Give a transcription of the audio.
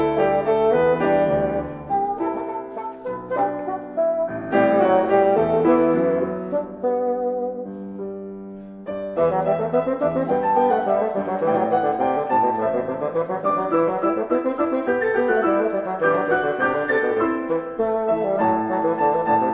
(no speech)